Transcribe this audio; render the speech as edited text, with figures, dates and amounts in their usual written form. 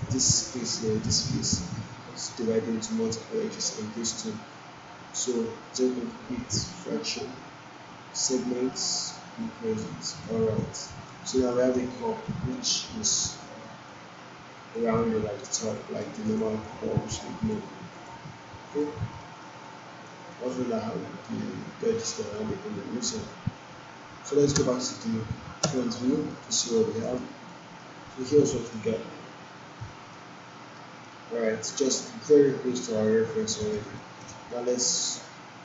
this space here, this space is divided into multiple edges in this tool. So it's a complete fraction segments equals. Alright, so now we have a curve which is rounded at the top like the normal curves we know. Okay. Also now have the edges around it in the middle. So let's go back to the front view to see what we have. So here's what we get. Alright, just very close to our reference already. Now let's